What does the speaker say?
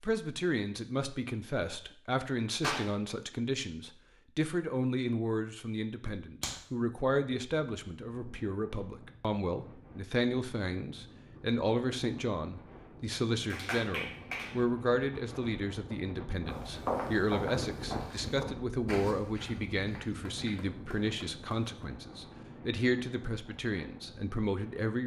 Presbyterians, it must be confessed, after insisting on such conditions, differed only in words from the Independents, who required the establishment of a pure republic. Cromwell, Nathaniel Fangs, and Oliver St. John, the Solicitor General, were regarded as the leaders of the Independents. The Earl of Essex, disgusted with a war of which he began to foresee the pernicious consequences, adhered to the Presbyterians and promoted every